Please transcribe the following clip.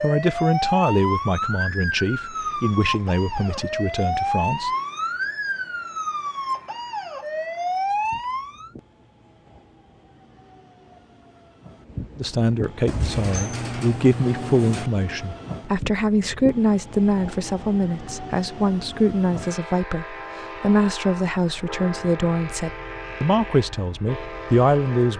I differ entirely with my Commander-in-Chief in wishing they were permitted to return to France. The stander at Cape Passaro will give me full information. After having scrutinized the man for several minutes, as one scrutinizes a viper, the master of the house returned to the door and said, "The Marquis tells me the islanders